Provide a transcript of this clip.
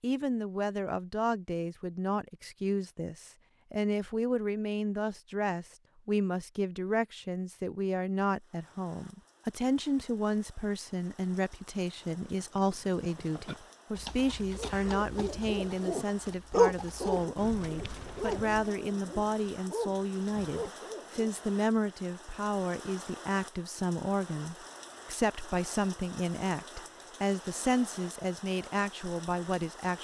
Even the weather of dog days would not excuse this, and if we would remain thus dressed, we must give directions that we are not at home. Attention to one's person and reputation is also a duty, for species are not retained in the sensitive part of the soul only, but rather in the body and soul united, since the memorative power is the act of some organ, except by something in act, as the senses as made actual by what is actual.